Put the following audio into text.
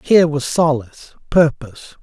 Here was solace, purpose,